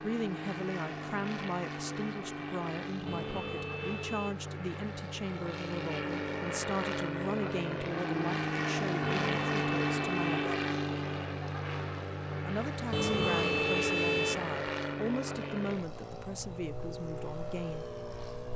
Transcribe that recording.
Breathing heavily, I crammed my extinguished briar into my pocket, recharged the empty chamber of the revolver, and started to run again toward a light that showed over the treetops to my left. Another taxi ran close alongside, almost at the moment that the press of vehicles moved on again.